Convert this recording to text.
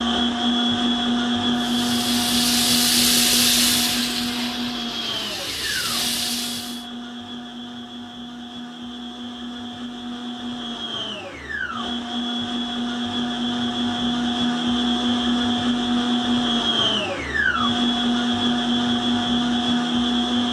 (no speech)